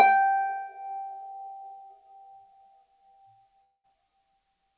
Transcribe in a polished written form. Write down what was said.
(no speech)